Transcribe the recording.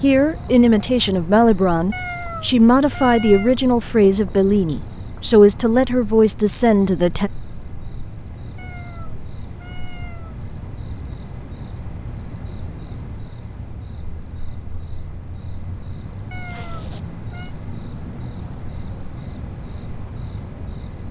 Here, in imitation of Malibran, she modified the original phrase of Bellini so as to let her voice descend to the